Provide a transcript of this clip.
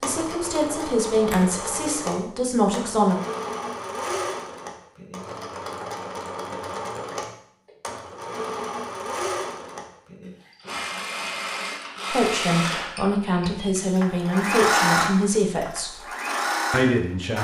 The circumstance of his being unsuccessful does not exonerate. Coach him on account of his having been unfortunate in his efforts. Made it in charge.